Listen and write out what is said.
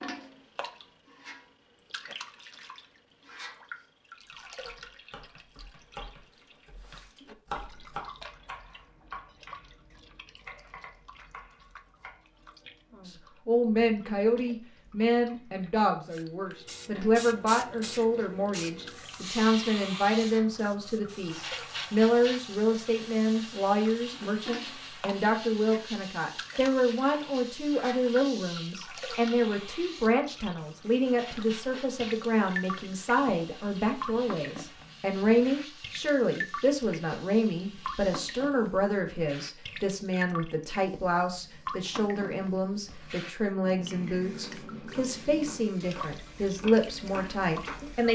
Old men, coyote, men, and dogs are the worst. But whoever bought or sold or mortgaged, the townsmen invited themselves to the feast. Millers, real estate men, lawyers, merchants, and Dr. Will Kennicott. There were 1 or 2 other little rooms, and there were 2 branch tunnels leading up to the surface of the ground, making side or back doorways. And Ramey? Surely, this was not Ramey, but a sterner brother of his, this man with the tight blouse, the shoulder emblems, the trim legs and boots. His face seemed different, his lips more tight, and they